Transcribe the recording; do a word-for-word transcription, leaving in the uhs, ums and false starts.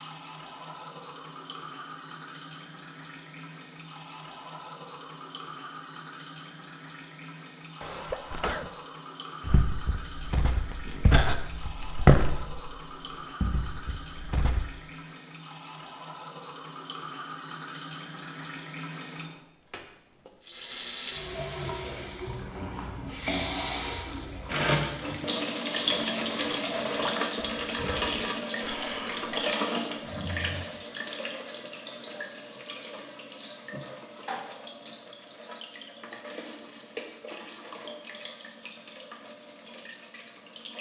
(no speech)